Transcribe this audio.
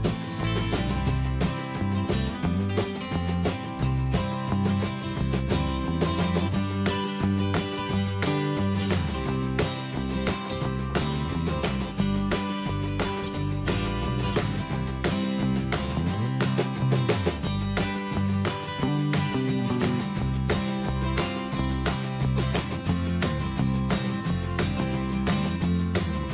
(no speech)